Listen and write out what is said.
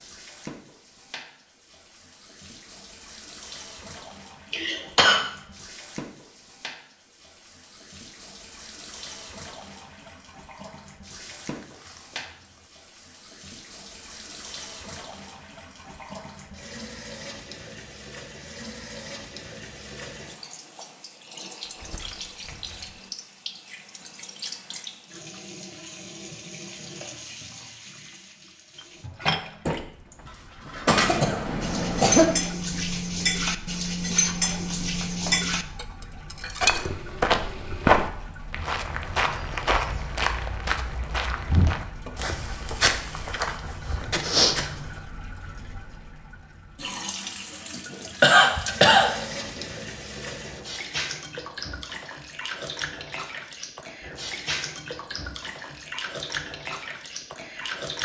(no speech)